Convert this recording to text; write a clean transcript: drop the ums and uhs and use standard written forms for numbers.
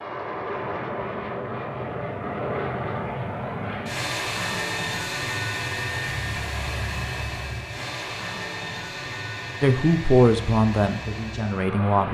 Who pours upon them the regenerating water?